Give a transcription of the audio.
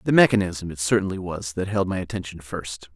The mechanism, it certainly was, that held my attention first.